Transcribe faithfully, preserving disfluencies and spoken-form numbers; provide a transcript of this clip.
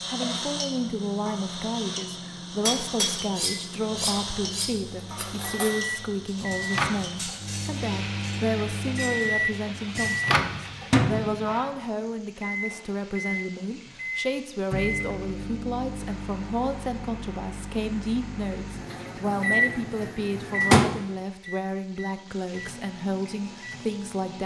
Having fallen into the line of carriages, the Rostov's carriage drove up to the theatre, its wheels squeaking all the snow. And then there was scenery representing tombstones. There was a round hole in the canvas to represent the moon, shades were raised over the footlights, and from horns and contrabass came deep notes, while many people appeared from right and left wearing black cloaks and holding things like